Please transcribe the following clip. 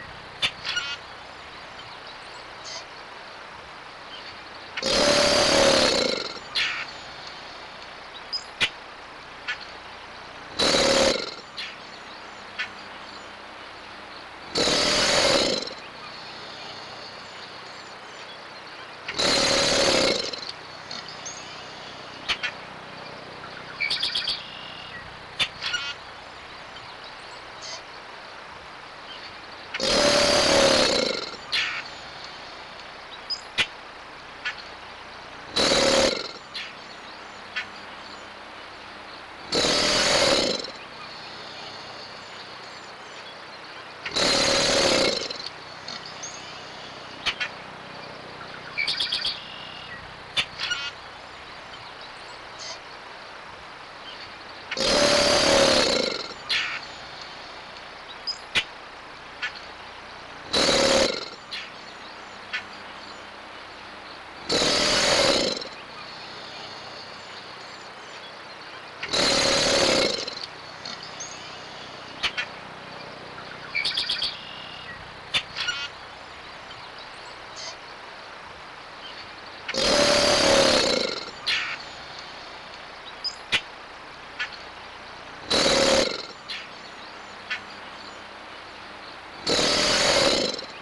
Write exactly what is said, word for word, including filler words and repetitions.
(no speech)